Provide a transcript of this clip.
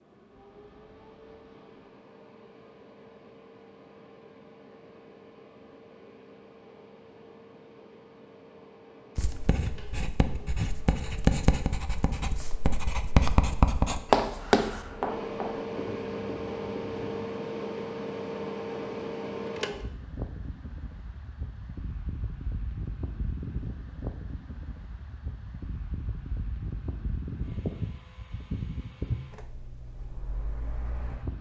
(no speech)